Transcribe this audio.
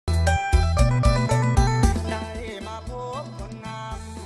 (no speech)